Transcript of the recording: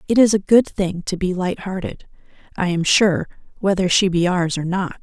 It is a good thing to be light-hearted, I am sure, whether she be ours or not.